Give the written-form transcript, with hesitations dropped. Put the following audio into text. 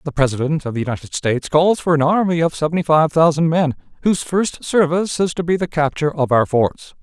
The President of the United States calls for an army of 75,000 men, whose first service is to be the capture of our forts.